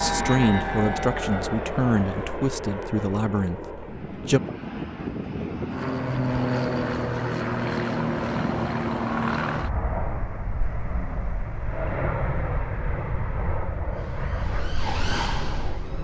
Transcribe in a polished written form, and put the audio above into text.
Strained for obstructions, we turned and twisted through the labyrinth.